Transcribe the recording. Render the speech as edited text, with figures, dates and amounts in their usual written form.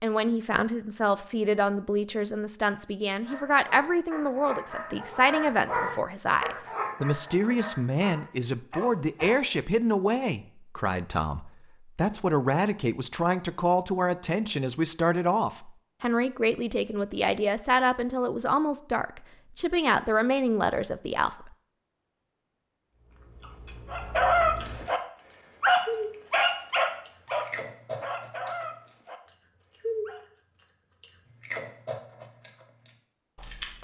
And when he found himself seated on the bleachers and the stunts began, he forgot everything in the world except the exciting events before his eyes. The mysterious man is aboard the airship, hidden away, cried Tom. That's what Eradicate was trying to call to our attention as we started off. Henry, greatly taken with the idea, sat up until it was almost dark, chipping out the remaining letters of the alphabet.